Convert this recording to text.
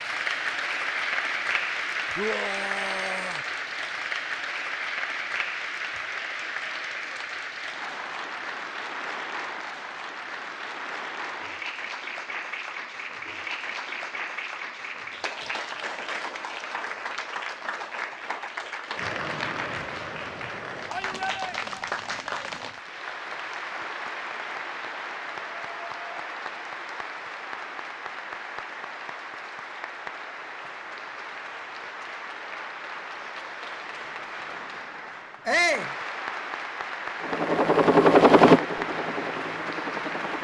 Hey!